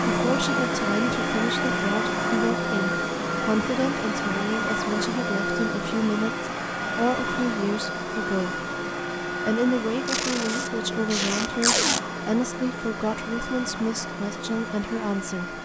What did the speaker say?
Before she had time to finish the thought he walked in, confident and smiling as when she had left him a few minutes or a few years ago, and in the wave of relief which overwhelmed her, Annesley forgot Ruthven Smith's question and her answer.